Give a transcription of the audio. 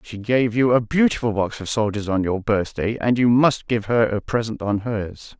She gave you a beautiful box of soldiers on your birthday, and you must give her a present on hers.